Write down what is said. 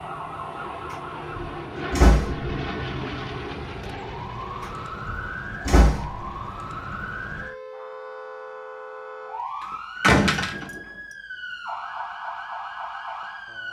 (no speech)